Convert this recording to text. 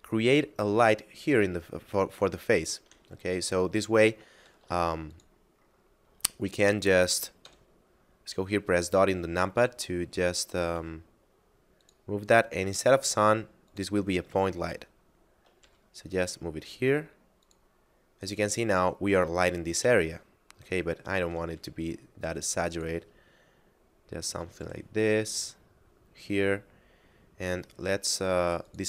create a light here in the for the face. Okay, so this way we can just, let's go here, press dot in the numpad to just move that, and instead of sun, this will be a point light. So just move it here. As you can see now, we are lighting this area. Okay, but I don't want it to be that exaggerated. Just something like this here, and let's